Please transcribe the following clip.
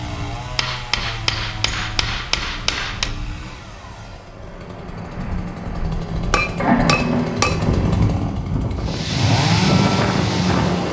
(no speech)